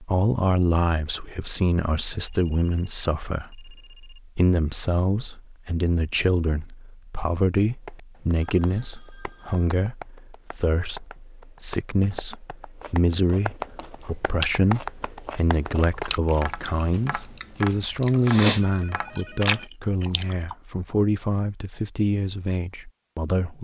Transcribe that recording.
All our lives we have seen our sister women suffer, in themselves and in their children, poverty, nakedness, hunger, thirst, sickness, misery, oppression, and neglect of all kinds. He was a strongly made man with dark curling hair from 45 to 50 years of age. Mother